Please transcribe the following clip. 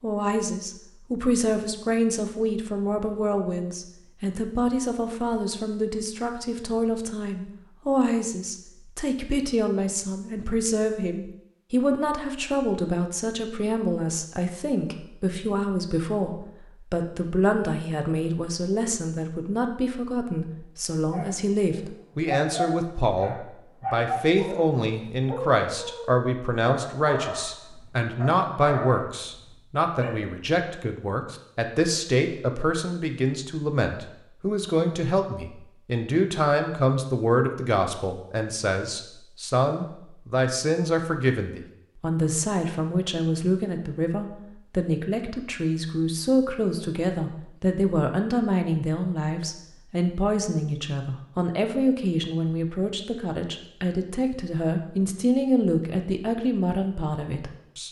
O Isis, who preserves grains of wheat from rubber whirlwinds, and the bodies of our fathers from the destructive toil of time, O Isis, take pity on my son and preserve him. He would not have troubled about such a preamble as, I think, a few hours before, but the blunder he had made was a lesson that would not be forgotten so long as he lived. We answer with Paul, by faith only in Christ are we pronounced righteous, and not by works. Not that we reject good works. At this state a person begins to lament, who is going to help me? In due time comes the word of the gospel, and says, Son, thy sins are forgiven thee. On the side from which I was looking at the river, the neglected trees grew so close together that they were undermining their own lives and poisoning each other. On every occasion when we approached the cottage, I detected her in stealing a look at the ugly modern part of it.